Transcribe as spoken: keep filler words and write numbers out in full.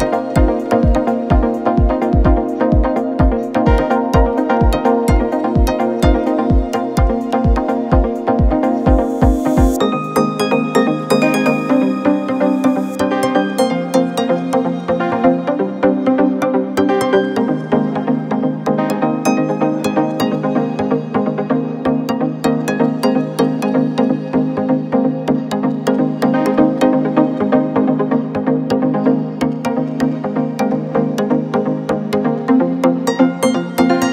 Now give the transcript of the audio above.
(no speech)